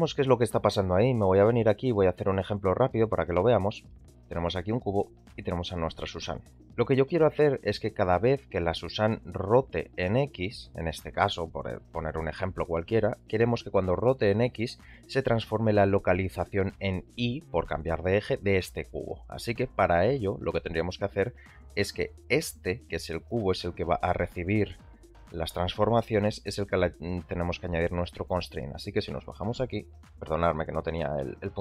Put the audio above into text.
qué es lo que está pasando ahí. Me voy a venir aquí y voy a hacer un ejemplo rápido para que lo veamos. Tenemos aquí un cubo y tenemos a nuestra Susan. Lo que yo quiero hacer es que cada vez que la Susan rote en X, en este caso, por poner un ejemplo cualquiera, queremos que cuando rote en X se transforme la localización en Y, por cambiar de eje, de este cubo. Así que para ello lo que tendríamos que hacer es que este, que es el cubo, es el que va a recibir las transformaciones, es el que tenemos que añadir nuestro constraint. Así que si nos bajamos aquí, perdonadme que no tenía el punto